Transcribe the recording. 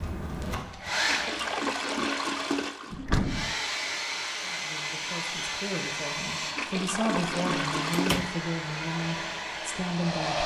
He saw before him the beautiful figure of a woman standing by the